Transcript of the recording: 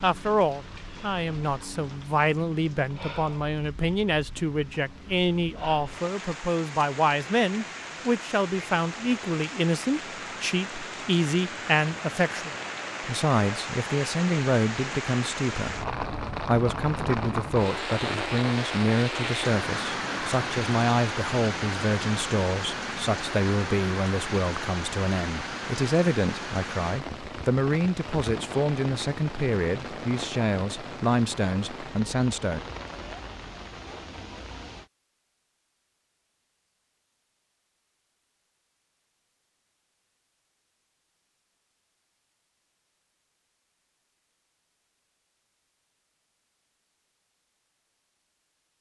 After all, I am not so violently bent upon my own opinion as to reject any offer proposed by wise men, which shall be found equally innocent, cheap, easy, and effectual. Besides, if the ascending road did become steeper, I was comforted with the thought that it was bringing us nearer to the surface. Such as my eyes behold these virgin stores, such they will be when this world comes to an end. It is evident, I cried, the marine deposits formed in the second period use shales, limestones, and sandstone.